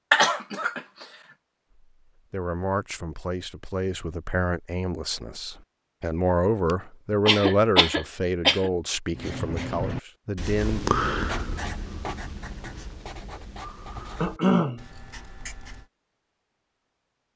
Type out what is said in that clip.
They were marched from place to place with apparent aimlessness. And moreover, there were no letters of faded gold speaking from the colors. The din...